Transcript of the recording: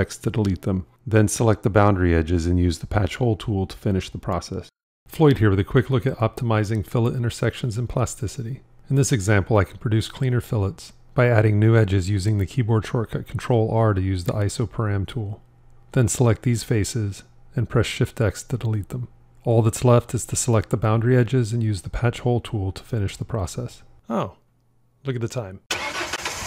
to delete them. Then select the boundary edges and use the patch hole tool to finish the process. Floyd here with a quick look at optimizing fillet intersections and plasticity. In this example, I can produce cleaner fillets by adding new edges using the keyboard shortcut Ctrl-R to use the isoparam tool. Then select these faces and press Shift-X to delete them. All that's left is to select the boundary edges and use the patch hole tool to finish the process. Oh, look at the time.